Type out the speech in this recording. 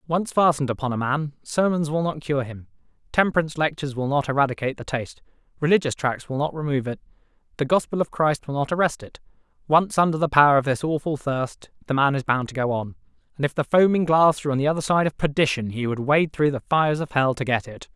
Once fastened upon a man, sermons will not cure him. Temperance lectures will not eradicate the taste. Religious tracts will not remove it. The gospel of Christ will not arrest it. Once under the power of this awful thirst, the man is bound to go on. And if the foaming glass were on the other side of perdition, he would wade through the fires of hell to get it.